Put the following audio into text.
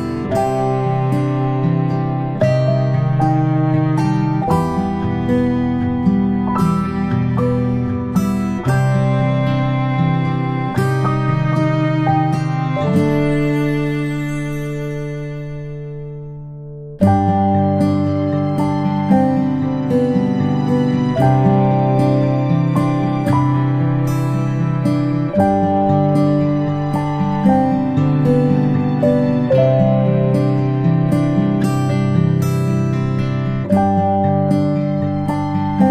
(no speech)